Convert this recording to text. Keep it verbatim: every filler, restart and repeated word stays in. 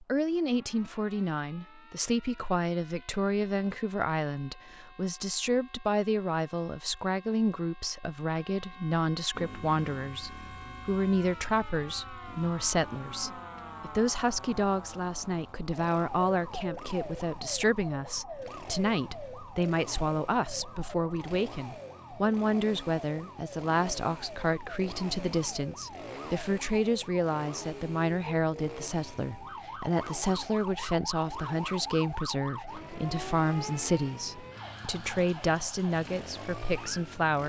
Early in eighteen forty-nine, the sleepy quiet of Victoria, Vancouver Island was disturbed by the arrival of straggling groups of ragged, nondescript wanderers who were neither trappers nor settlers. If those husky dogs last night could devour all our camp kit without disturbing us, tonight they might swallow us before we'd waken. One wonders whether, as the last ox cart creaked into the distance, the fur traders realized that the miner heralded the settler, and that the settler would fence off the hunter's game preserve into farms and cities, to trade dust and nuggets for picks and flour